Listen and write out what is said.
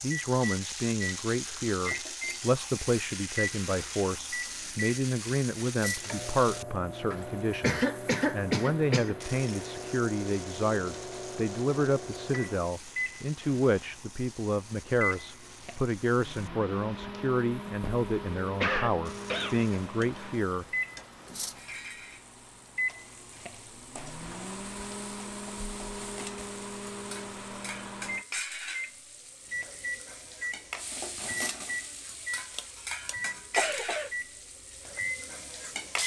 These Romans, being in great fear, lest the place should be taken by force, made an agreement with them to depart upon certain conditions, and when they had obtained the security they desired, they delivered up the citadel, into which the people of Machaerus put a garrison for their own security and held it in their own power, being in great fear.